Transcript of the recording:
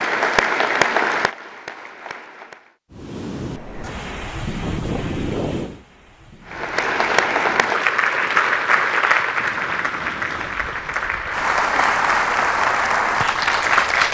(no speech)